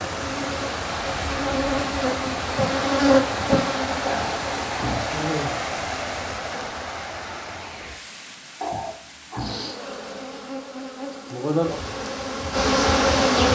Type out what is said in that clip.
Bu kadar